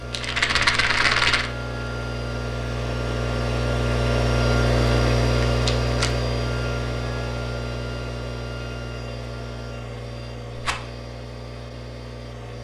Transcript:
(no speech)